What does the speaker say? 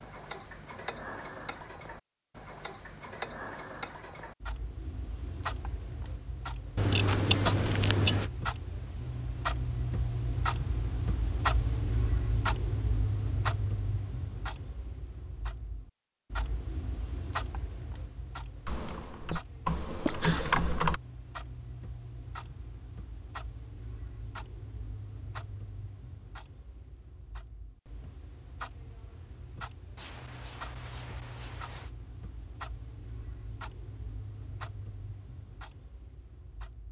(no speech)